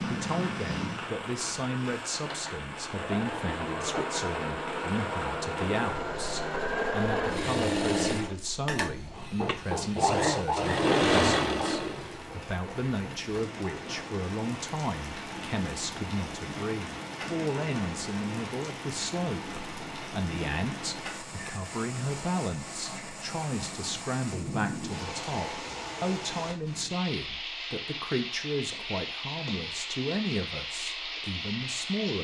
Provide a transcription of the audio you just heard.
He told Gay that this same red substance had been found in Switzerland in the heart of the Alps, and that the colour proceeded solely from the presence of certain organisms, about the nature of which for a long time chemists could not agree. All ends in the middle of the slope, and the ant, recovering her balance, tries to scramble back to the top. Oh, time in saying that the creature is quite harmless to any of us, even the smallest.